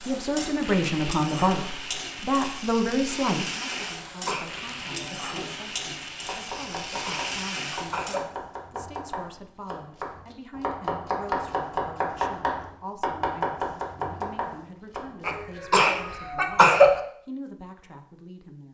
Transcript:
He observed an abrasion upon the bark. That, though very slight, must have been caused by contact with some substance. The colors did not sound indicate. The State's horse had followed, and behind him a roadster with a broken shoe, also knowing the track man who made them had returned to the place where the horse had been lost. He knew the back track would lead him there.